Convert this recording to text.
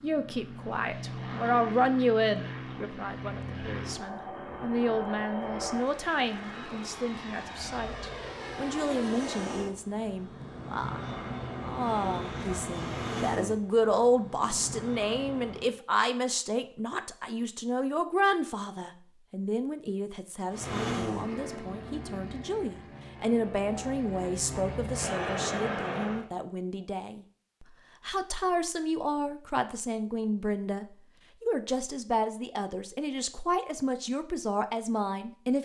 You keep quiet, or I'll run you in, replied one of the policemen, and the old man lost no time in slinking out of sight. When Julian mentioned Edith's name, he said, that is a good old Boston name, and if I mistake not, I used to know your grandfather. And then when Edith had satisfied him on this point, he turned to Julia, and in a bantering way spoke of the service she had done him that windy day. How tiresome you are, cried the sanguine Brenda. You are just as bad as the others, and it is quite as much your bazaar as mine, and if